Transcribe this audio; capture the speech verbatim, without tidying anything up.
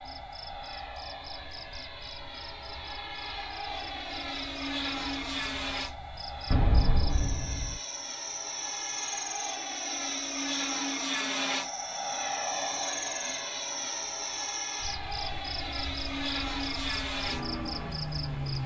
(no speech)